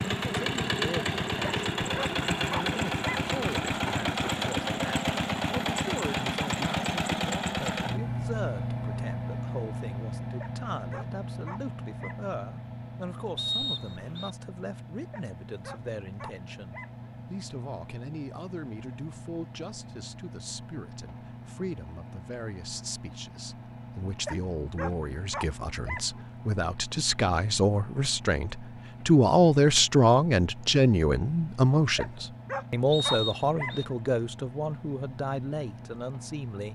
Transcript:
Absolutely for her, and of course some of the men must have left written evidence of their intention. Least of all can any other meter do full justice to the spirit and freedom of the various speeches in which the old warriors give utterance, without disguise or restraint, to all their strong and genuine emotions. Came also the horrid little ghost of one who had died late and unseemly.